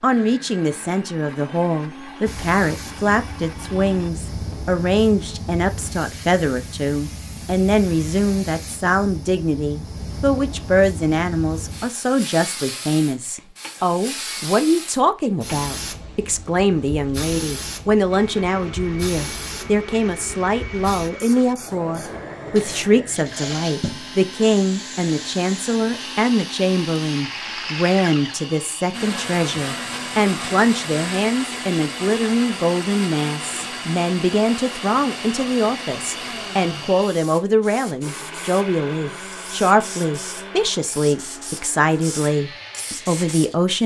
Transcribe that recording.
On reaching the center of the hall, the parrot flapped its wings, arranged an upstart feather or two, and then resumed that solemn dignity for which birds and animals are so justly famous. "Oh, what are you talking about?" exclaimed the young lady. When the luncheon hour drew near, there came a slight lull in the uproar. With shrieks of delight, the king and the chancellor and the chamberlain ran to this second treasure and plunged their hands in the glittering golden mass. Men began to throng into the office and call at him over the railing, jovially, sharply, viciously, excitedly. Over the ocean